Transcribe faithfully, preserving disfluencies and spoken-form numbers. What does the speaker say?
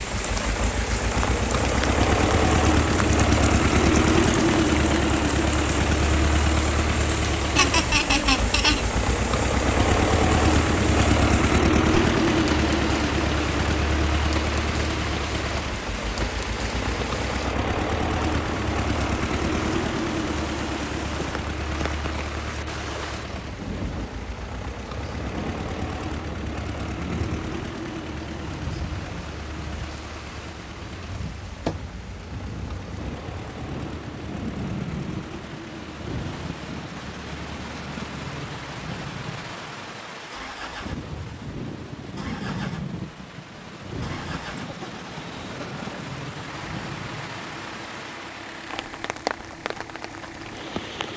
(no speech)